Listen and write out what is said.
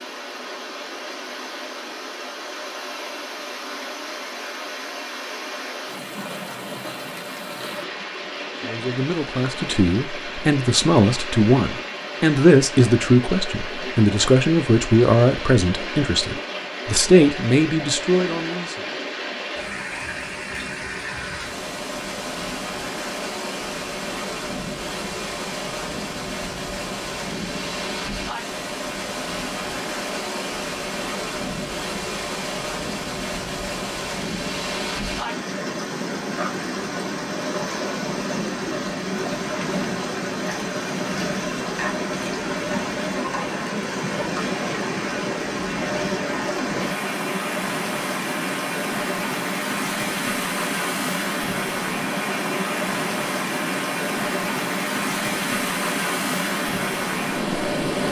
Of the middle class to 2, and the smallest to 1. And this is the true question, in the discussion of which we are at present interested. The state may be destroyed on one side.